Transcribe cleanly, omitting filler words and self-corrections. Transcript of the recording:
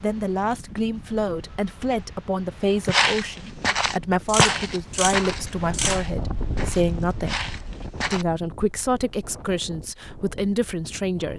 Then the last gleam flowed and fled upon the face of ocean, and my father put his dry lips to my forehead, saying nothing. Out on quixotic excursions with indifferent strangers.